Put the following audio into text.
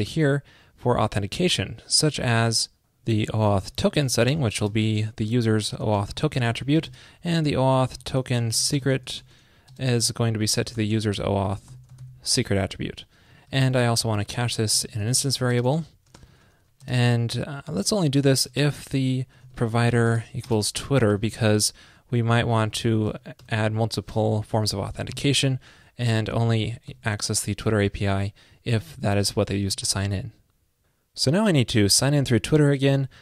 here for authentication, such as the OAuth token setting, which will be the user's OAuth token attribute, and the OAuth token secret is going to be set to the user's OAuth secret attribute. And I also want to cache this in an instance variable. And let's only do this if the provider equals Twitter, because we might want to add multiple forms of authentication and only access the Twitter API if that is what they use to sign in. So now I need to sign in through Twitter again,